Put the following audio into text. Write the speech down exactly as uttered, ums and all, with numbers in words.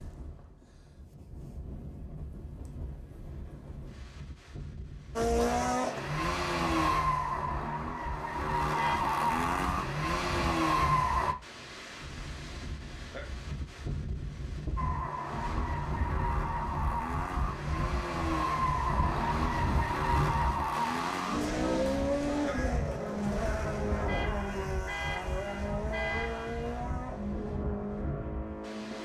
(no speech)